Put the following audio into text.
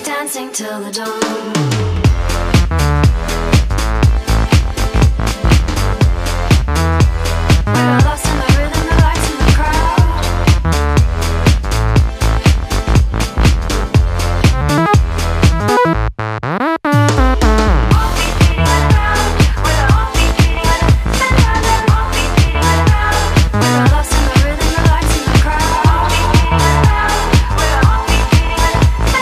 dancing till the dawn.